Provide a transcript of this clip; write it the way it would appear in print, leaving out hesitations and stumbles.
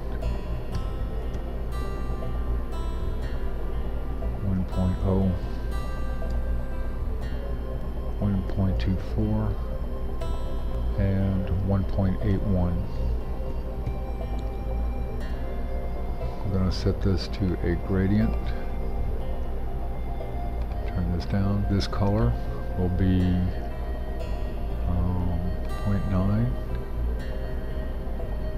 1.0, 1.24, and 1.81. We're going to set this to a gradient. Turn this down. This color will be 0.9.